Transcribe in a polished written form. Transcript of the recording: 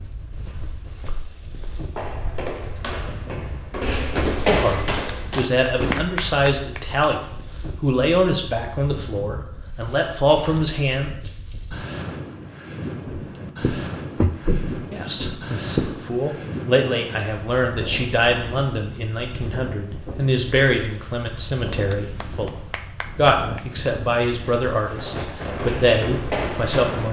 4 was that of an undersized Italian who lay on his back on the floor and let fall from his hand this fool. Lately I have learned that she died in London in 1900 and is buried in Clement Cemetery, Fulham. Forgotten except by his brother artists, but they, myself among